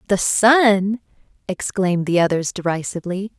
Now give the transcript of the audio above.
"The sun!" exclaimed the others derisively.